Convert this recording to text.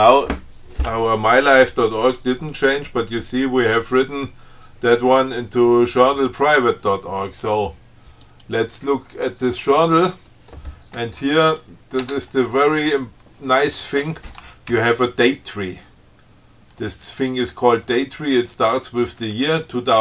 our mylife.org didn't change, but you see we have written that one into journalprivate.org. So let's look at this journal, and here that is the very nice thing. You have a date tree. This thing is called date tree. It starts with the year 2000.